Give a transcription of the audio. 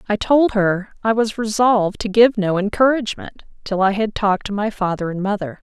I told her I was resolved to give no encouragement till I had talked to my father and mother.